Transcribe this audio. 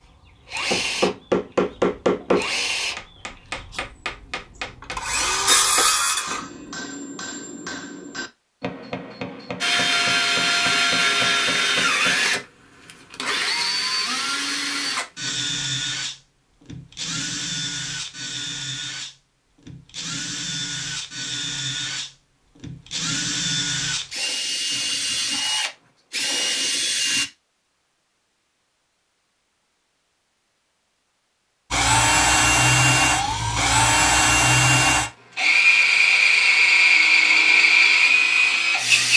(no speech)